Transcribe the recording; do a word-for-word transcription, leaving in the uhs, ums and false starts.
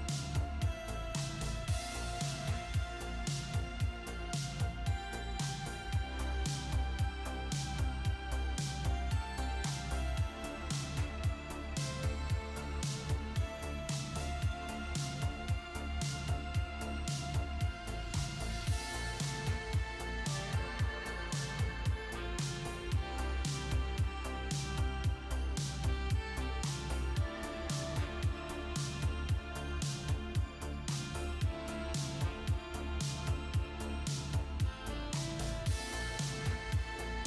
(no speech)